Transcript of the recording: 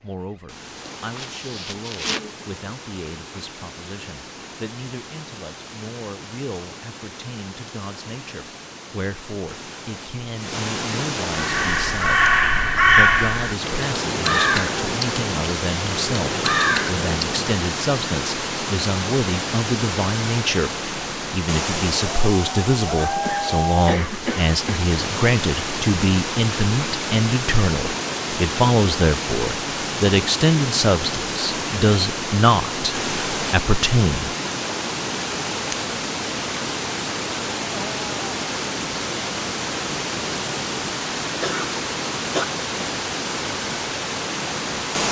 Moreover, I will show below, without the aid of this proposition, that neither intellect nor will appertain to God's nature. Wherefore, it can in no wise be said that God is passive in respect to anything other than himself, when that extended substance is unworthy of the divine nature, even if it be supposed divisible, so long as it is granted to be infinite and eternal. It follows, therefore, that extended substance does not appertain